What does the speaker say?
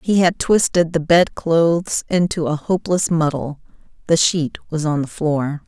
He had twisted the bedclothes into a hopeless muddle. The sheet was on the floor.